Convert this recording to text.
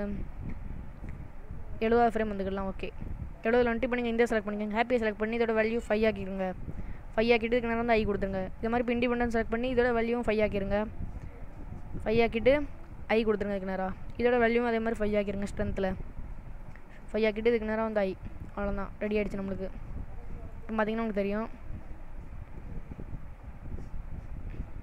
70 frame வந்துக்கலாம். Okay 70 வந்துட்டு இப்போ நீங்கள் இந்த செலக்ட் பண்ணிக்கோங்க. ஹாப்பியை செலக்ட் பண்ணி இதோட வேல்யூ 5 ஆக்கிடுங்க. 5 ஆக்கிட்டு இதுக்கு நேரம் வந்து ஐ கொடுத்துருங்க. இது மாதிரி இப்போ இண்டிபெண்டன்ஸ் செலக்ட் பண்ணி இதோட வேல்யூவும் 5 ஆக்கிடுங்க. 5 ஆக்கிட்டு ஐ கொடுத்துருங்க. இதுக்கு நேரம் இதோட வேல்யூவும் அதே மாதிரி 5 ஆக்கிடுங்க. ஸ்ட்ரென்த்தில் 5 ஆக்கிட்டு இதுக்கு நேரம் வந்து ஐ. அவ்வளோதான், ரெடி ஆகிடுச்சு நம்மளுக்கு. இப்போ பார்த்திங்கன்னா உங்களுக்கு தெரியும்